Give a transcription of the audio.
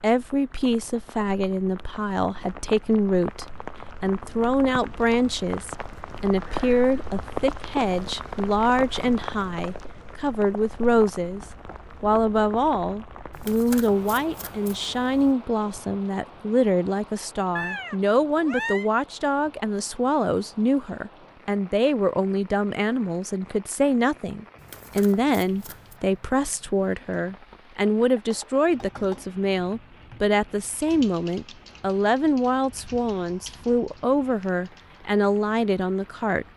Every piece of faggot in the pile had taken root and thrown out branches, and appeared a thick hedge, large and high, covered with roses, while above all bloomed a white and shining blossom that glittered like a star. No one but the watchdog and the swallows knew her, and they were only dumb animals and could say nothing. And then they pressed toward her, and would have destroyed the coats of mail, but at the same moment 11 wild swans flew over her and alighted on the cart